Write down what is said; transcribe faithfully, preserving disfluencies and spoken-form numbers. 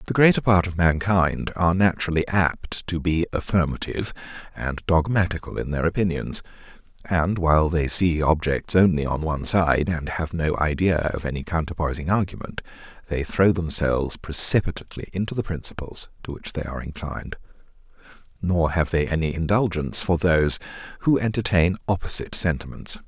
The greater part of mankind are naturally apt to be affirmative and dogmatical in their opinions, and while they see objects only on one side and have no idea of any counterpoising argument, they throw themselves precipitately into the principles to which they are inclined. Nor have they any indulgence for those who entertain opposite sentiments,